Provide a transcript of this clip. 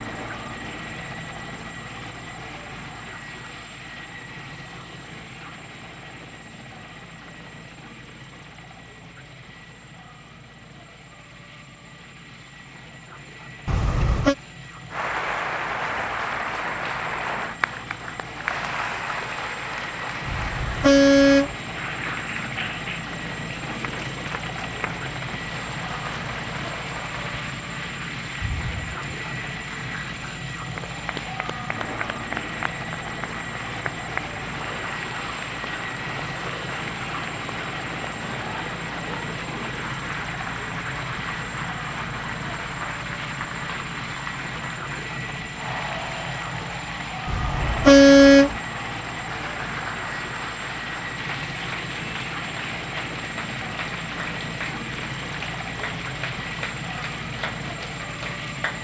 (no speech)